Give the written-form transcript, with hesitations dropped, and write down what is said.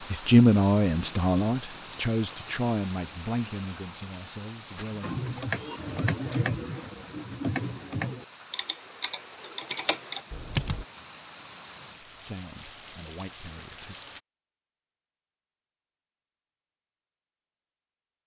If Jim and I and Starlight chose to try and make blank immigrants of ourselves, well and good. Sound and a weight carrier too.